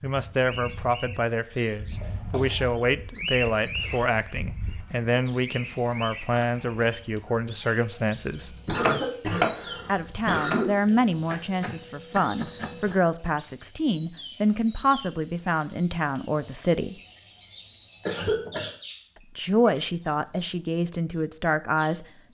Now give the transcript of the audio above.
We must therefore profit by their fears, but we shall await daylight before acting, and then we can form our plans of rescue according to circumstances. Out of town, there are many more chances for fun for girls past 16 than can possibly be found in town or the city. Joy, she thought as she gazed into its dark eyes,